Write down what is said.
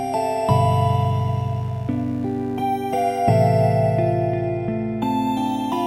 (no speech)